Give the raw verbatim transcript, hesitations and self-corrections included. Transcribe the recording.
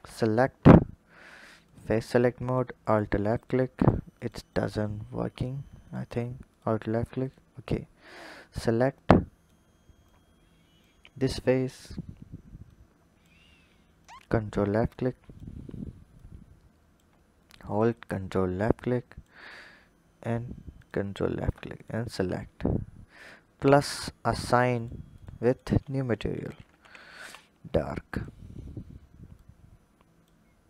select face select mode, alt left click. It doesn't working, I think. Alt left click. Okay, select this face, control left click, hold control left click and control left click and select, plus assign with new material, dark.